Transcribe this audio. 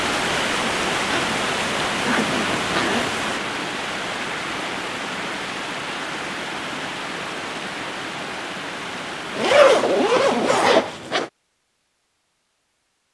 (no speech)